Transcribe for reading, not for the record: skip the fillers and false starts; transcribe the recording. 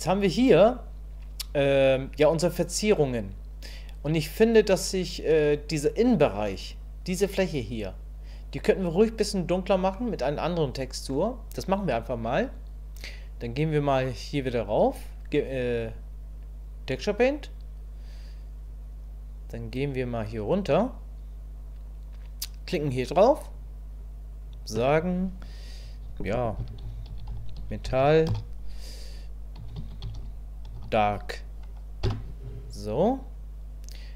Jetzt haben wir hier ja unsere Verzierungen. Und ich finde, dass sich dieser Innenbereich, diese Fläche hier, die könnten wir ruhig ein bisschen dunkler machen mit einer anderen Textur. Das machen wir einfach mal. Dann gehen wir mal hier wieder rauf. Texture Paint. Dann gehen wir mal hier runter. Klicken hier drauf. Sagen, ja, Metall Dark. So.